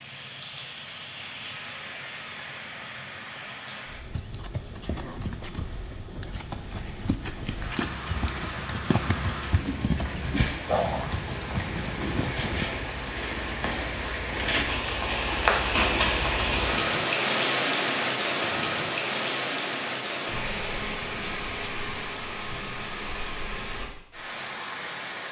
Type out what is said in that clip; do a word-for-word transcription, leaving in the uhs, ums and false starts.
(no speech)